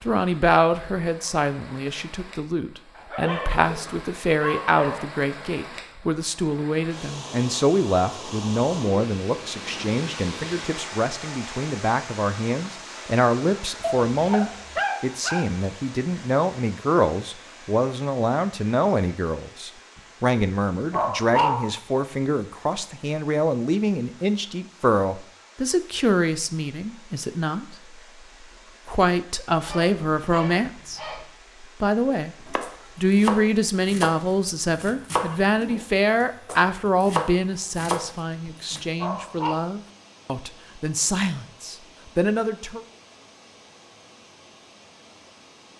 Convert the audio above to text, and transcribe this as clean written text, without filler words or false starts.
Dorani bowed her head silently as she took the lute, and passed with the fairy out of the great gate, where the stool awaited them. And so we left, with no more than looks exchanged and fingertips resting between the back of our hands and our lips. For a moment, it seemed that he didn't know any girls, wasn't allowed to know any girls. Rangan murmured, dragging his forefinger across the handrail and leaving an inch-deep furrow. "This is a curious meeting, is it not? Quite a flavor of romance. By the way, do you read as many novels as ever? Had Vanity Fair, after all, been a satisfying exchange for love?" Then silence, then another